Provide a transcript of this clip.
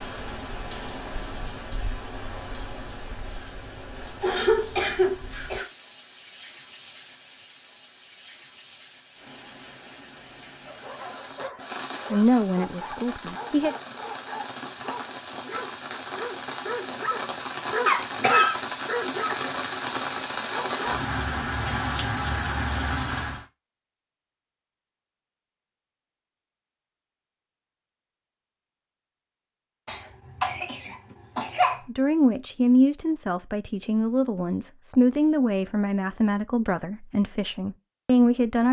We know when it was school time. Yeah. During which he amused himself by teaching the little ones, smoothing the way for my mathematical brother, and fishing. Saying we had done